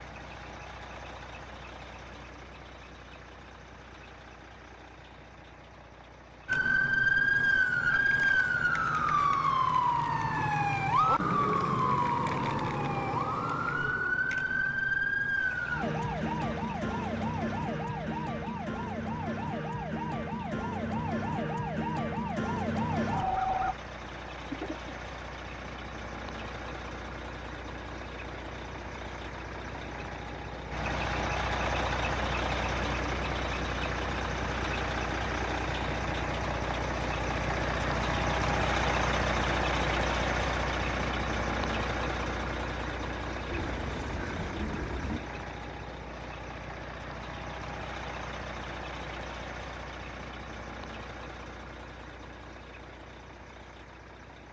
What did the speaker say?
(no speech)